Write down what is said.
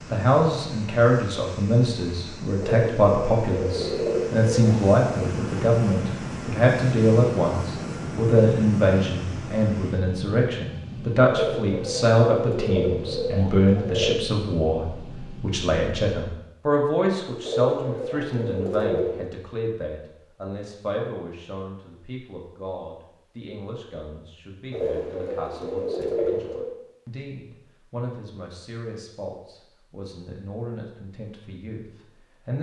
The houses and carriages of the ministers were attacked by the populace, and it seemed likely that the government would have to deal at once with an invasion and with an insurrection. The Dutch fleet sailed up the Thames and burned the ships of war which lay at Chatham. For a voice which seldom threatened in vain had declared that, unless favour was shown to the people of God, the English guns should be heard in the castle of St. Angelo. Indeed, one of his most serious faults was an inordinate contempt for youth,